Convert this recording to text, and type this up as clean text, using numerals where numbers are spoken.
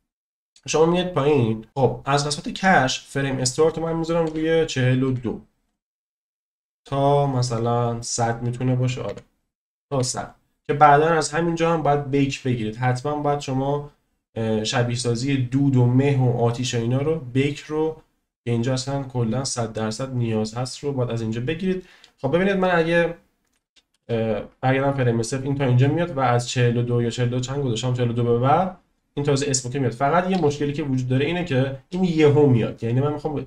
شما میاد پایین. خب از قسمت کش فریم استارت من میذارم روی 42 تا مثلا 100 میتونه باشه. آره تا 100 که بعدا از همینجا هم باید بیک بگیرید. حتما باید شما شبیه سازی دود و مه و آتیش و اینا رو بیک رو که اینجا اصلا کلا 100% نیاز هست رو باید از اینجا بگیرید. خب ببینید من اگه برگردم فریم صفر این تا اینجا میاد و از 42 یا 42 چند گذاشتم 42 به بعد این تازه اسموکه میاد. فقط یه مشکلی که وجود داره اینه که این یهو میاد. یعنی من میخوام